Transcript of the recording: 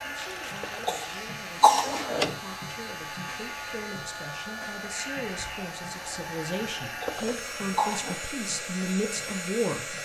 Expression are the serious forces of civilization, hope for peace in the midst of war.